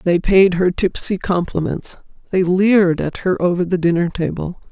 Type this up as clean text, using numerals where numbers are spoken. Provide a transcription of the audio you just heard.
They paid her tipsy compliments. They leered at her over the dinner table.